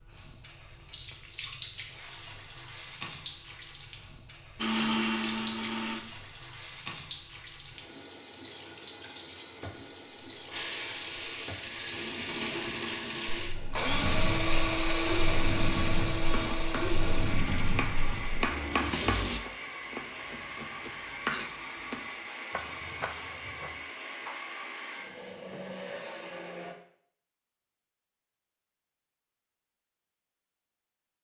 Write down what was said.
(no speech)